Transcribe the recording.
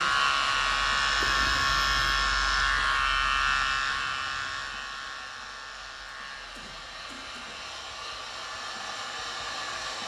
(no speech)